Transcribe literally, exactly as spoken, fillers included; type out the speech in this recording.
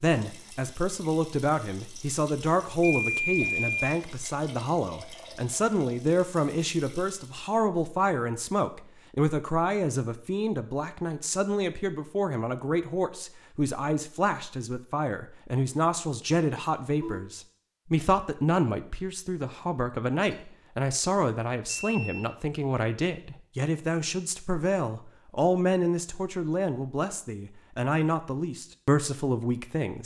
Then, as Percival looked about him, he saw the dark hole of a cave in a bank beside the hollow, and suddenly therefrom issued a burst of horrible fire and smoke, and with a cry as of a fiend, a black knight suddenly appeared before him on a great horse, whose eyes flashed as with fire, and whose nostrils jetted hot vapors. Methought that none might pierce through the hauberk of a knight, and I sorrow that I have slain him, not thinking what I did. Yet if thou shouldst prevail, all men in this tortured land will bless thee, and I not the least, merciful of weak things.